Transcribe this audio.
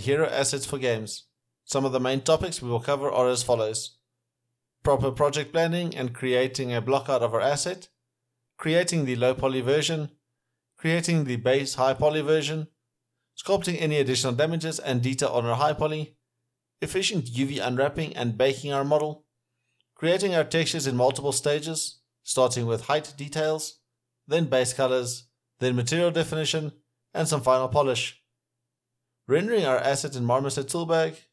Hero assets for games. Some of the main topics we will cover are as follows: proper project planning and creating a blockout of our asset, creating the low poly version, creating the base high poly version, sculpting any additional damages and detail on our high poly, efficient UV unwrapping and baking our model, creating our textures in multiple stages, starting with height details, then base colors, then material definition, and some final polish. Rendering our asset in Marmoset Toolbag,